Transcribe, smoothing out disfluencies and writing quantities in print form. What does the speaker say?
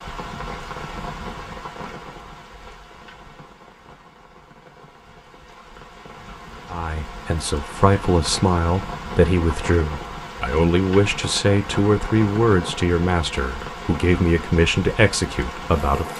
And so frightful a smile that he withdrew. I only wish to say 2 or 3 words to your master, who gave me a commission to execute about a